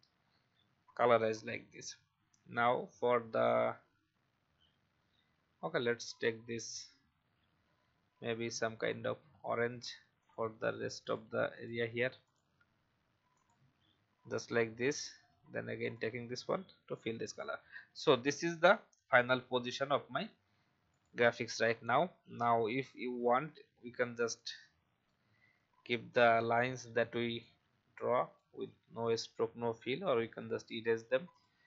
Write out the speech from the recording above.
colorize like this. Now for the let's take this maybe some kind of orange for the rest of the area here, just like this. Then again taking this one to fill this color. So this is the final position of my graphics right now. Now if you want, we can just keep the lines that we draw with no stroke, no fill, or we can just erase them.